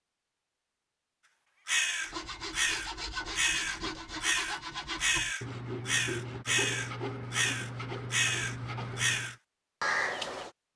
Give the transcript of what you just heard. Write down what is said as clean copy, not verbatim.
(no speech)